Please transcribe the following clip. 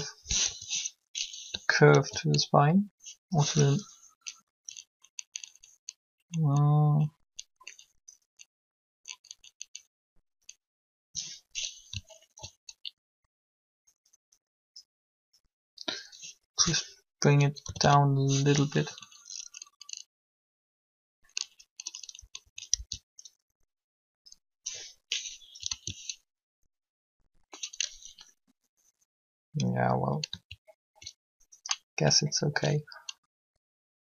the curve to the spine, or to the just bring it down a little bit. Yeah, well, guess it's okay.